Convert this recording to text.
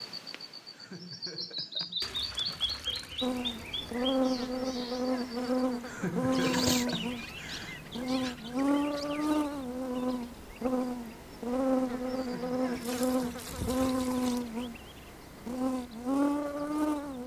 (no speech)